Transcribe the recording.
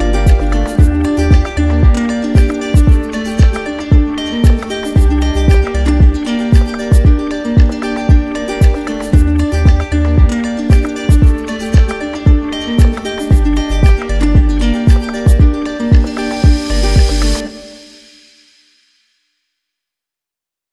(no speech)